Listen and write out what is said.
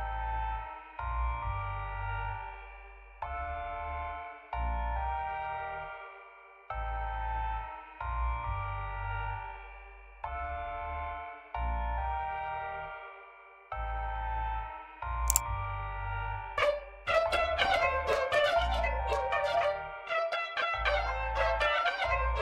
(no speech)